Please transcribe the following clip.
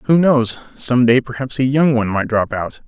Who knows, someday perhaps a young one might drop out.